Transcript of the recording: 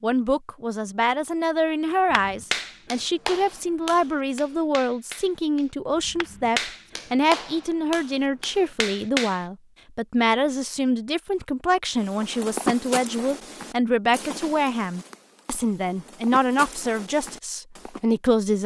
One book was as bad as another in her eyes, and she could have seen the libraries of the world sinking into ocean's depth and have eaten her dinner cheerfully the while. But matters assumed a different complexion when she was sent to Edgewood and Rebecca to Wareham. Listen then, and not an officer of justice. And he closed his